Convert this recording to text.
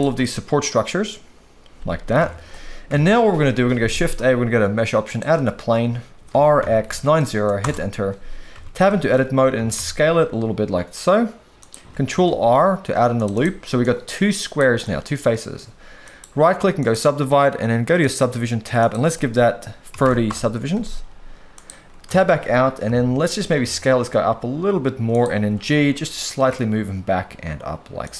all of these support structures like that. And now what we're going to do, we're going to go Shift A, we're going to go to Mesh Option, add in a plane, RX90, hit Enter, tab into edit mode and scale it a little bit like so. Control R to add in a loop. So we got 2 squares now, 2 faces. Right click and go subdivide, and then go to your subdivision tab, and let's give that 30 subdivisions. Tab back out, and then let's just maybe scale this guy up a little bit more, and then G, just slightly move him back and up like so.